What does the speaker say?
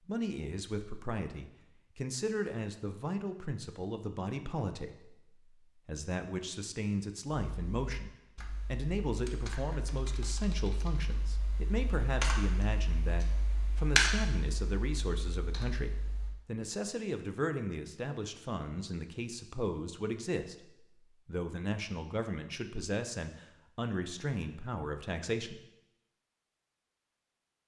Money is, with propriety, considered as the vital principle of the body politic, as that which sustains its life in motion, and enables it to perform its most essential functions. It may perhaps be imagined that, from the scantiness of the resources of the country, the necessity of diverting the established funds in the case supposed would exist, though the national government should possess an unrestrained power of taxation.